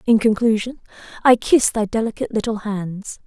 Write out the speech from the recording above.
In conclusion, I kiss thy delicate little hands.